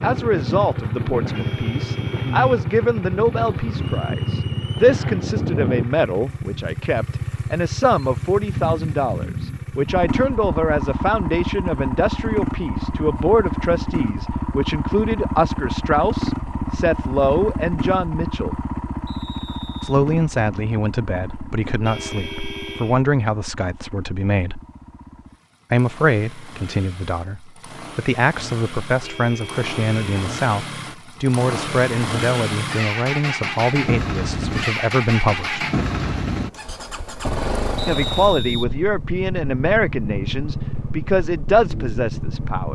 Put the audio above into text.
As a result of the Portsmouth Peace, I was given the Nobel Peace Prize. This consisted of a medal, which I kept, and a sum of $40,000, which I turned over as a foundation of industrial peace to a board of trustees, which included Oscar Strauss, Seth Lowe, and John Mitchell. Slowly and sadly he went to bed, but he could not sleep, for wondering how the scythes were to be made. "I am afraid," continued the daughter, "that the acts of the professed friends of Christianity in the South do more to spread infidelity than the writings of all the atheists which have ever been published. Of equality with European and American nations because it does possess this power.